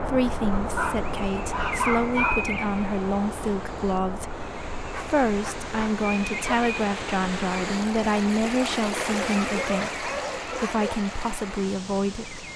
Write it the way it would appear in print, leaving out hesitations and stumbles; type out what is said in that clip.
"3 things," said Kate, slowly putting on her long silk gloves. "First, I'm going to telegraph John Jardine that I never shall see him again, if I can possibly avoid it.